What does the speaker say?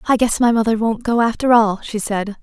"I guess my mother won't go after all," she said.